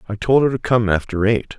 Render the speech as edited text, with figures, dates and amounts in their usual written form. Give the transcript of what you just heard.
I told her to come after 8.